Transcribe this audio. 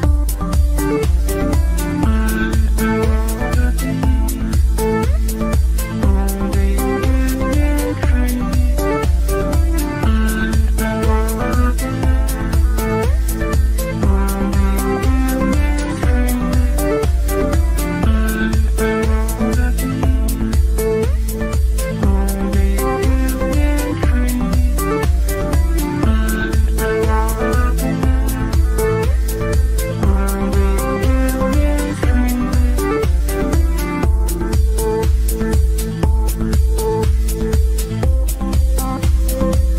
(no speech)